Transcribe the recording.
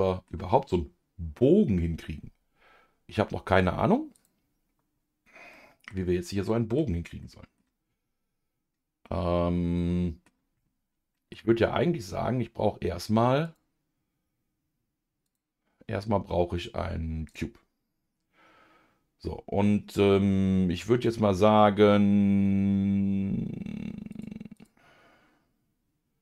wir überhaupt so einen Bogen hinkriegen. Ich habe noch keine Ahnung, wie wir jetzt hier so einen Bogen hinkriegen sollen. Ich würde ja eigentlich sagen, ich brauche erstmal brauche ich einen Cube. So, und ich würde jetzt mal sagen,